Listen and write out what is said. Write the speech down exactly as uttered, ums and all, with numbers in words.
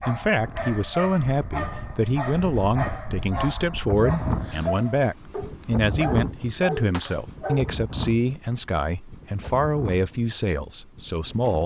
In fact, he was so unhappy that he went along, taking two steps forward and one back. And as he went, he said to himself, "Nothing except sea and sky, and far away a few sails, so small